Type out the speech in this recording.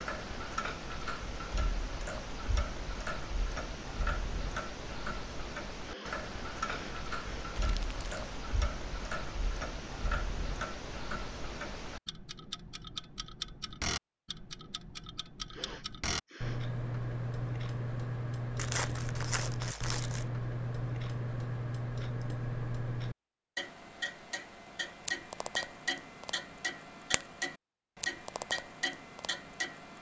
(no speech)